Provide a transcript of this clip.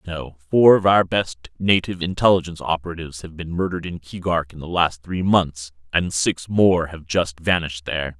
No, 4 of our best native intelligence operatives have been murdered in Kigark in the last 3 months, and 6 more have just vanished there.